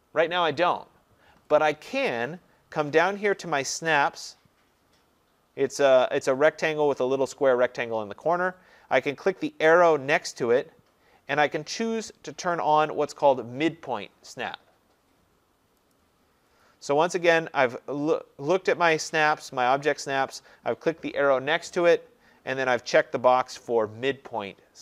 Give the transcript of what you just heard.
Right now I don't. But I can come down here to my snaps. It's a rectangle with a little square rectangle in the corner. I can click the arrow next to it, and I can choose to turn on what's called midpoint snap. So once again, I've looked at my snaps, my object snaps. I've clicked the arrow next to it, and then I've checked the box for midpoint